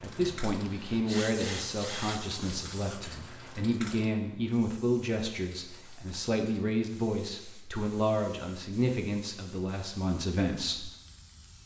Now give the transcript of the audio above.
At this point he became aware that his self-consciousness had left him, and he began, even with little gestures and a slightly raised voice, to enlarge on the significance of the last month's events.